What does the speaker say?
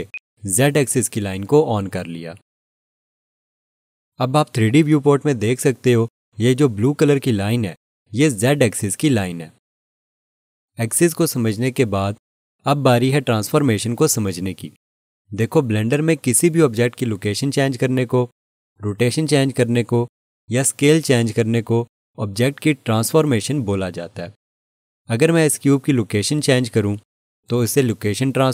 Z axis की line को on कर लिया। अब आप 3D व्यू पोर्ट में देख सकते हो ये जो ब्लू कलर की लाइन है ये Z एक्सिस की लाइन है। एक्सिस को समझने के बाद अब बारी है ट्रांसफॉर्मेशन को समझने की। देखो ब्लेंडर में किसी भी ऑब्जेक्ट की लोकेशन चेंज करने को, रोटेशन चेंज करने को या स्केल चेंज करने को ऑब्जेक्ट की ट्रांसफॉर्मेशन बोला जाता है। अगर मैं इस क्यूब की लोकेशन चेंज करूं तो इसे लोकेशन